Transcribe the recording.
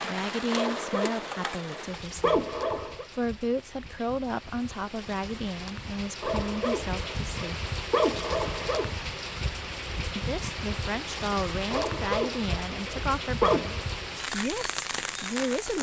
Raggedy Ann smiled happily to herself, for Boots had curled up on top of Raggedy Ann and was purring herself to sleep. This the French doll ran to Raggedy Ann and took off her bonnet. "Yes, there is a